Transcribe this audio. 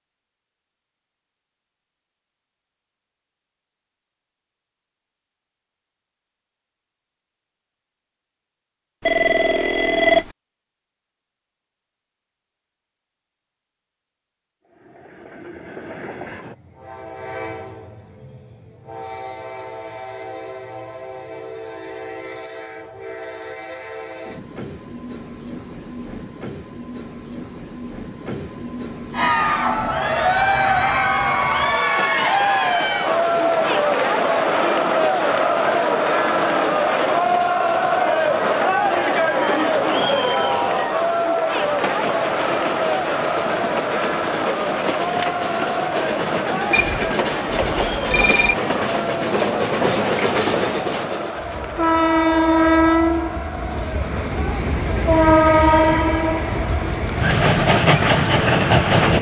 (no speech)